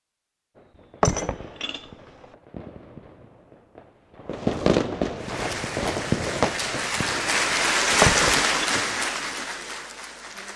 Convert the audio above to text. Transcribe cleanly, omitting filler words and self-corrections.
(no speech)